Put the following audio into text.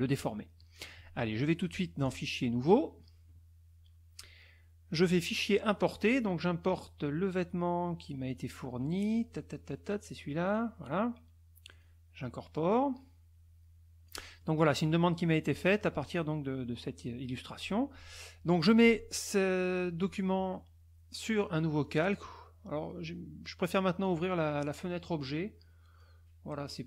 le déformer. Allez, je vais tout de suite dans Fichier nouveau. Je fais Fichier importer, donc j'importe le vêtement qui m'a été fourni. C'est celui-là, voilà. J'incorpore. Donc voilà, c'est une demande qui m'a été faite à partir donc de cette illustration. Donc je mets ce document sur un nouveau calque. Alors je préfère maintenant ouvrir la fenêtre objet. Voilà, c'est